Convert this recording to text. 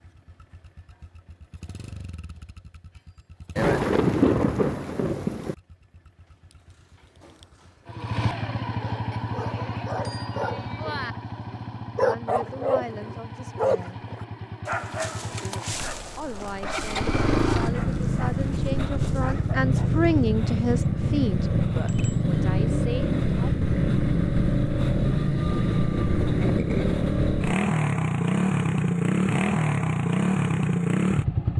Violence of despair. All right, then. Charlie with a sudden change of front and springing to his feet. But would I say?